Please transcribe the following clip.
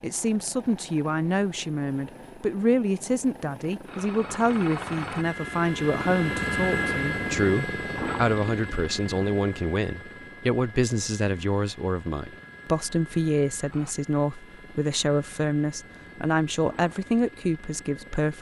"It seems sudden to you, I know," she murmured, "but really it isn't, Daddy, as he will tell you if he can ever find you at home to talk to." True. Out of 100 persons, only one can win. Yet what business is that of yours or of mine? "Boston for years," said Mrs. North, with a show of firmness, "and I'm sure everything at Cooper's gives perfect